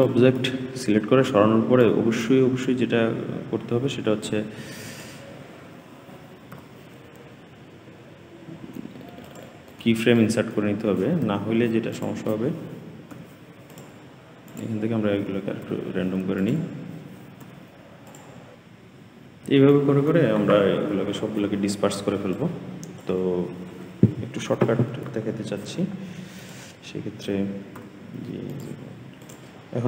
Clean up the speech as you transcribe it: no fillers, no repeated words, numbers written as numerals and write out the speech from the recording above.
Object select করে সরানোর পরে অবশ্যই যেটা করতে হবে সেটা হচ্ছে কি ফ্রেম ইনসার্ট করে নিতে হবে, না হলে যেটা সমস্যা হবে এখান থেকে আমরা এগুলোকে একটু র্যান্ডম করে নিই। এইভাবে করে আমরা এগুলোকে সবগুলোকে ডিসপার্স করে ফেলবো। তো একটু শর্টকাট দেখাতে চাচ্ছি সেক্ষেত্রে